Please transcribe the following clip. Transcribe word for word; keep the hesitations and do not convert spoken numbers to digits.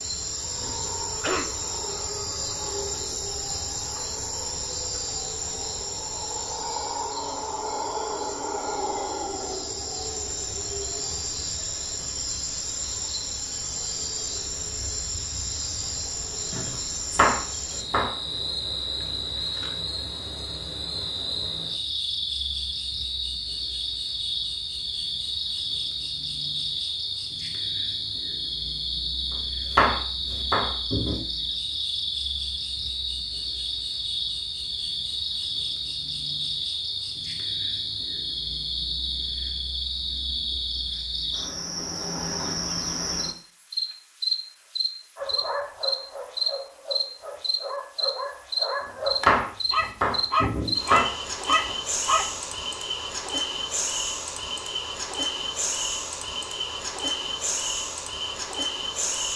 (no speech)